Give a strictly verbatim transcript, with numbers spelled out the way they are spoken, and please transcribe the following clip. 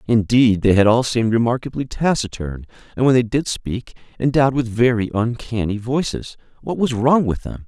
Indeed, they had all seemed remarkably taciturn, and when they did speak, endowed with very uncanny voices. What was wrong with them?